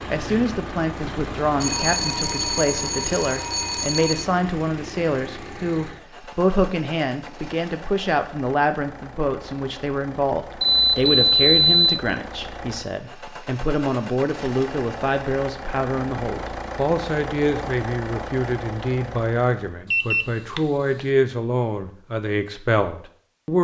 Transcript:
As soon as the plank was withdrawn, the captain took his place at the tiller and made a sign to one of the sailors, who, boathook in hand, began to push out from the labyrinth of boats in which they were involved. They would have carried him to Greenwich, he said, and put him on a board of felucca with 5 barrels of powder in the hold. False ideas may be refuted indeed by argument, but by true ideas alone are they expelled.